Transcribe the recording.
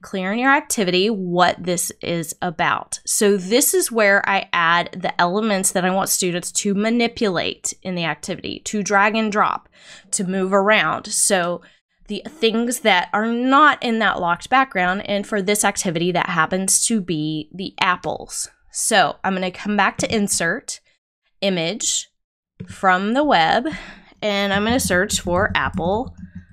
clear in your activity what this is about. So this is where I add the elements that I want students to manipulate in the activity, to drag and drop, to move around. So the things that are not in that locked background, and for this activity that happens to be the apples. So I'm going to come back to insert, image from the web, and I'm going to search for apple